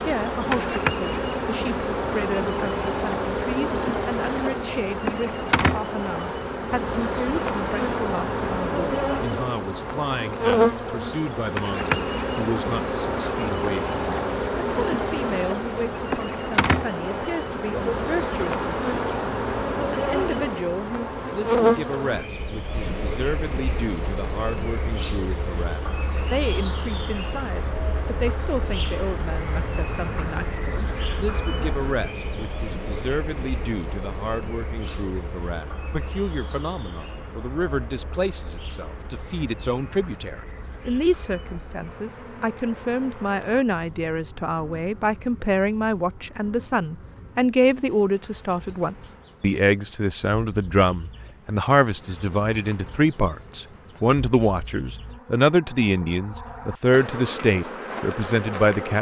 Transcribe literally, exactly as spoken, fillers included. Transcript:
Here, a halt was put. The sheep was spread over some of the stunted trees, and under its shade we rested for half an hour. Had some food, and drank the last of our water. Inha was flying out, pursued by the monster, who was not six feet away from her. The coloured female who waits upon Captain Sunny appears to be of virtuous description. An individual who... This would give a rest, which was deservedly due to the hard-working crew at the raft. They increase in size, but they still think the old man must have something nice for them. This would give a rest, which was deservedly due to the hard-working crew of the raft. Peculiar phenomenon, where the river displaces itself to feed its own tributary. In these circumstances, I confirmed my own idea as to our way by comparing my watch and the sun, and gave the order to start at once. The eggs to the sound of the drum, and the harvest is divided into three parts, one to the watchers, another to the Indians, a third to the state, represented by the captain.